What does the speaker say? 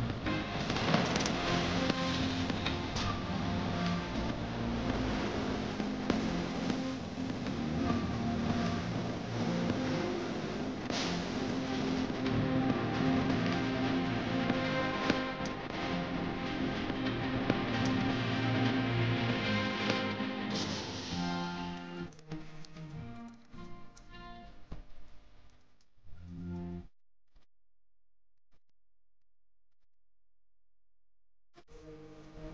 (no speech)